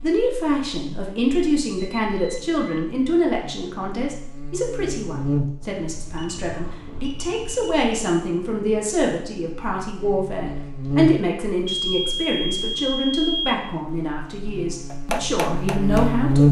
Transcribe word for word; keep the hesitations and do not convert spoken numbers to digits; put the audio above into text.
The new fashion of introducing the candidates' children into an election contest is a pretty one, said Missus Panstreppen. It takes away something from the acerbity of party warfare, and it makes an interesting experience for children to look back on in after years, not sure even know how to